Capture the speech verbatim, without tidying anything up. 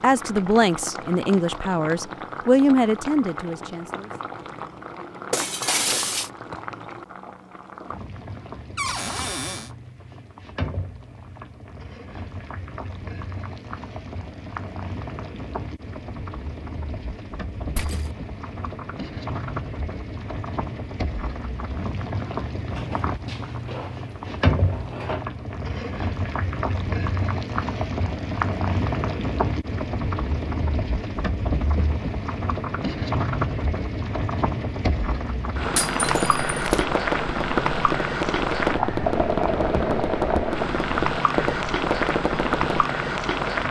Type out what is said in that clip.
As to the blanks in the English powers, William had attended to his chancellors.